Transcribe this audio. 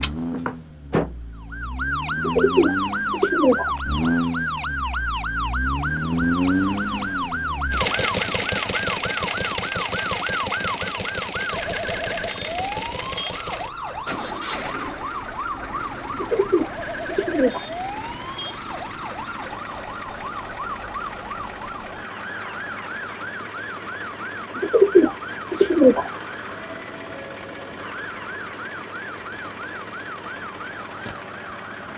(no speech)